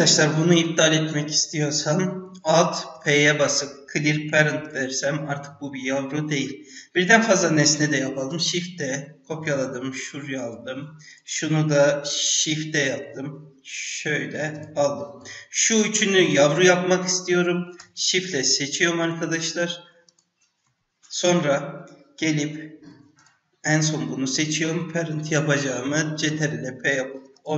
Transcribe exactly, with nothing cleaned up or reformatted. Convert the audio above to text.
Arkadaşlar bunu iptal etmek istiyorsam Alt P'ye basıp Clear Parent versem artık bu bir yavru değil. Birden fazla nesne de yapalım. Shift'e kopyaladım. Şuraya aldım. Şunu da Shift'e yaptım. Şöyle aldım. Şu üçünü yavru yapmak istiyorum. Shift'le seçiyorum arkadaşlar. Sonra gelip en son bunu seçiyorum. Parent yapacağımı Ctrl ile P yapıp